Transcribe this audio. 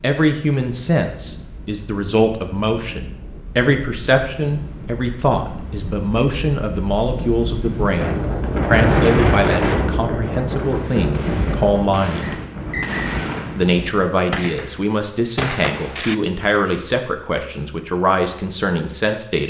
Every human sense is the result of motion. Every perception, every thought is but motion of the molecules of the brain, translated by that incomprehensible thing we call mind. The nature of ideas. We must disentangle two entirely separate questions which arise concerning sense data